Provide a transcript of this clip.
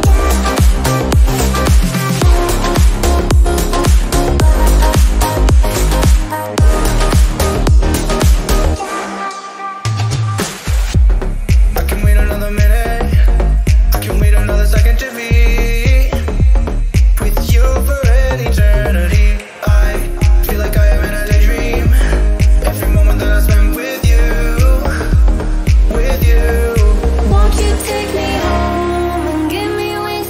(no speech)